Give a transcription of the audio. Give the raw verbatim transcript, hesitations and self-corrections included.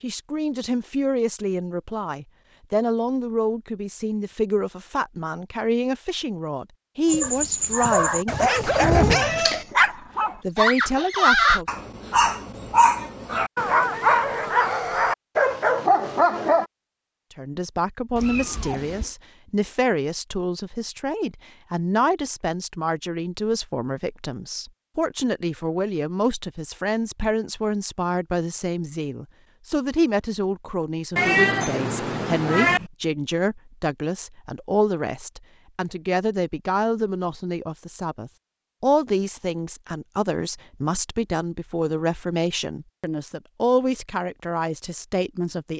He screamed at him furiously in reply. Then along the road could be seen the figure of a fat man carrying a fishing rod. He was driving a car. The very telegraph post. Turned his back upon the mysterious, nefarious tools of his trade, and now dispensed margarine to his former victims. Fortunately for William, most of his friends' parents were inspired by the same zeal, so that he met his old cronies of the weekdays, Henry, Ginger, Douglas, and all the rest, and together they beguiled the monotony of the Sabbath. All these things and others must be done before the Reformation, that always characterised his statements of the